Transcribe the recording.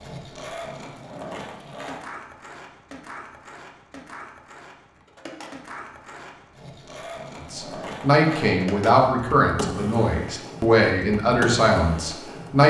Night came without recurrence of the noise, away in utter silence.